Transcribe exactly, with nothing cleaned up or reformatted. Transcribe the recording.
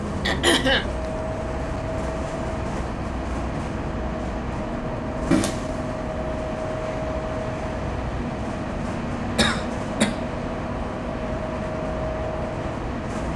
(no speech)